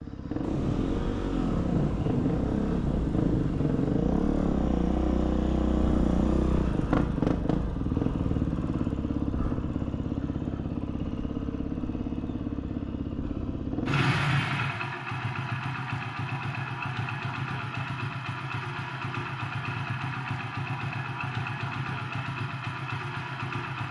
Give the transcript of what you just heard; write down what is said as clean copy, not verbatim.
(no speech)